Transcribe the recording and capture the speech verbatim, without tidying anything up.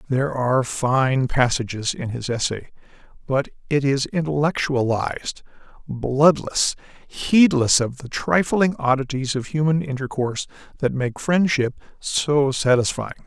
There are fine passages in his essay, but it is intellectualized, bloodless, heedless of the trifling oddities of human intercourse that make friendship so satisfying.